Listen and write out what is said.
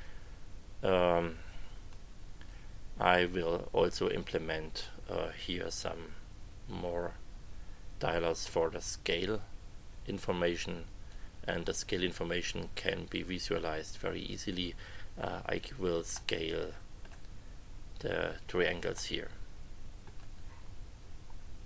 I will also implement here some more dialers for the scale information, and the scale information can be visualized very easily. I will scale the triangles here.